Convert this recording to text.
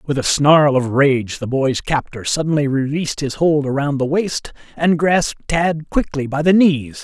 With a snarl of rage, the boy's captor suddenly released his hold around the waist and grasped Tad quickly by the knees.